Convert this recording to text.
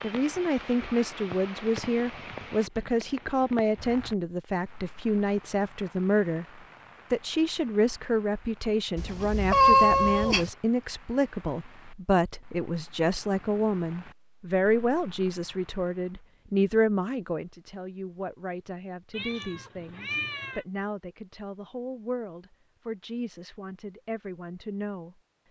The reason I think Mr. Woods was here was because he called my attention to the fact a few nights after the murder. That she should risk her reputation to run after that man was inexplicable, but it was just like a woman. "Very well," Jesus retorted. "Neither am I going to tell you what right I have to do these things." But now they could tell the whole world, for Jesus wanted everyone to know.